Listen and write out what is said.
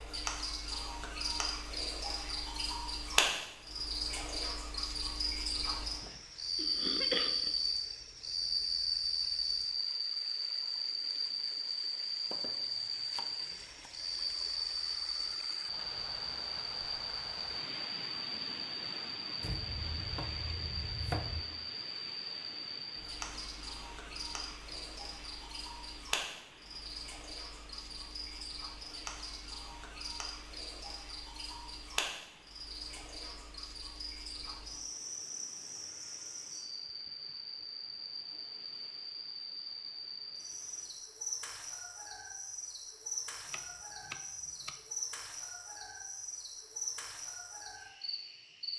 (no speech)